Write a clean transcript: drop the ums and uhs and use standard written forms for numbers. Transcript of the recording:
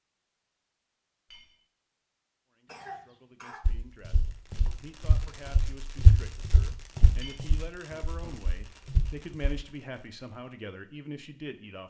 Struggled against being dressed. He thought perhaps he was too strict with her, and if he let her have her own way, they could manage to be happy somehow together, even if she did eat off